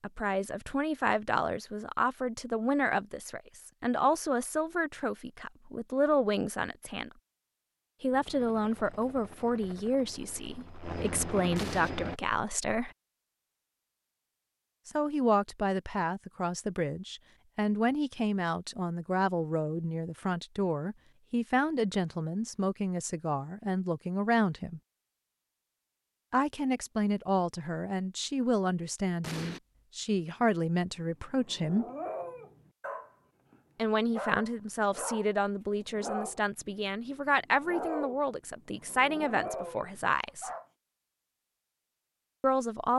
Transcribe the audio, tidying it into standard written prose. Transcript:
A prize of $25 was offered to the winner of this race, and also a silver trophy cup with little wings on its handle. He left it alone for over 40 years, you see, explained Dr. McAllister. So he walked by the path across the bridge, and when he came out on the gravel road near the front door, he found a gentleman smoking a cigar and looking around him. "I can explain it all to her, and she will understand me." She hardly meant to reproach him. And when he found himself seated on the bleachers and the stunts began, he forgot everything in the world except the exciting events before his eyes. Girls of all